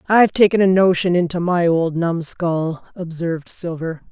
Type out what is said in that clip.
"I've taken a notion into my old numbskull," observed Silver.